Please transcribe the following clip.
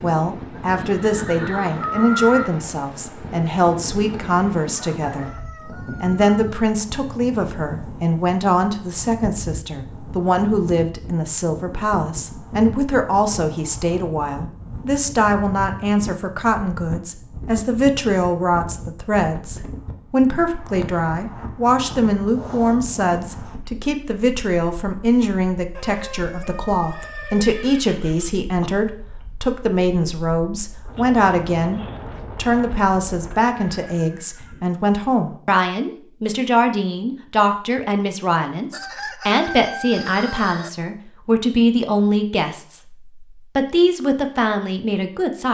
Well, after this they drank and enjoyed themselves, and held sweet converse together. And then the prince took leave of her, and went on to the second sister, the one who lived in the silver palace, and with her also he stayed a while. This dye will not answer for cotton goods, as the vitriol rots the threads. When perfectly dry, wash them in lukewarm suds to keep the vitriol from injuring the texture of the cloth. Into each of these he entered, took the maiden's robes, went out again, turned the palaces back into eggs, and went home. Brian, Mr. Jardine, Dr. and Miss Rylance, Aunt Betsy and Ida Palliser were to be the only guests. But these with the family made a good size.